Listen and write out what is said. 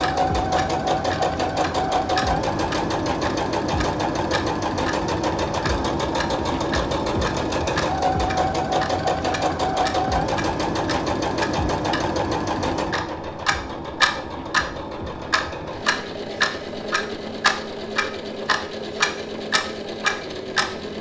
(no speech)